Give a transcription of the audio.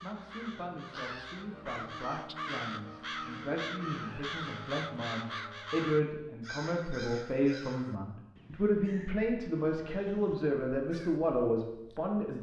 Maxime Panicot sued by Black Giants and gradually the positions of Black Man, Edward and Comrade Pebble faded from his mind. It would have been plain to the most casual observer that Mr. Waller was fond as